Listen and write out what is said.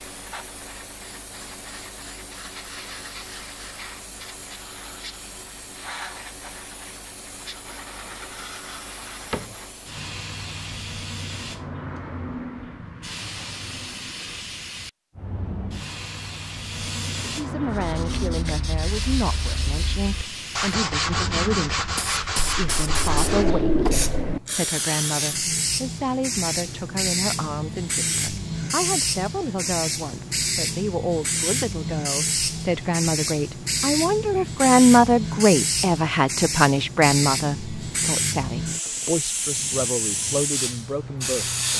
The meringue still in her hair was not worth mentioning, and he listened to her with interest. "You've been far away again," said her grandmother, as Sally's mother took her in her arms and kissed her. "I had several little girls once, but they were all good little girls," said Grandmother Great. "I wonder if Grandmother Great ever had to punish Grandmother," thought Sally. Boisterous revelry floated in broken bursts